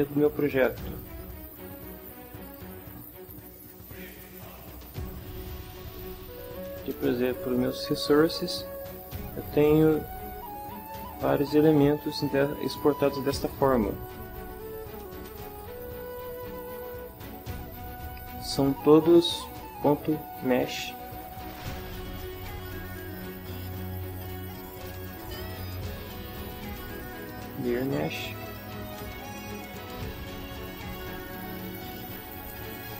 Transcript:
do meu projeto. Aqui, por exemplo, meus resources, eu tenho vários elementos exportados desta forma. São todos .mesh. Layer mesh.